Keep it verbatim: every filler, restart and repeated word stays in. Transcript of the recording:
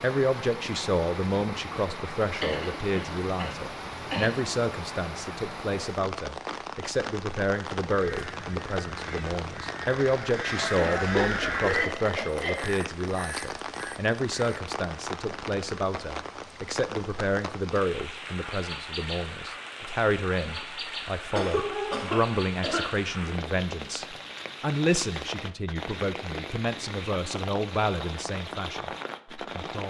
Every object she saw the moment she crossed the threshold appeared to delight her, in every circumstance that took place about her, except with preparing for the burial in the presence of the mourners. Every object she saw the moment she crossed the threshold appeared to delight her, in every circumstance that took place about her, except with preparing for the burial in the presence of the mourners. I carried her in. I followed, grumbling execrations and vengeance. "And listen," she continued provokingly, commencing a verse of an old ballad in the same fashion. I thought,